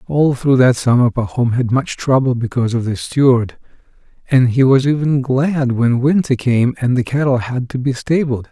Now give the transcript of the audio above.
All through that summer, Pahom had much trouble because of the steward, and he was even glad when winter came and the cattle had to be stabled.